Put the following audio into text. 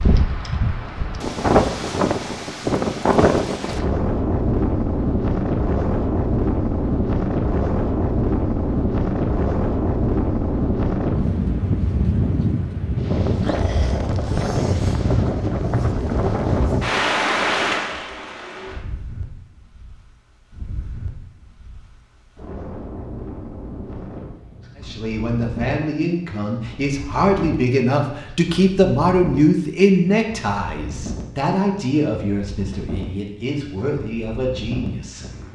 When the family income is hardly big enough to keep the modern youth in neckties. That idea of yours, Mr. Idiot, is worthy of a genius.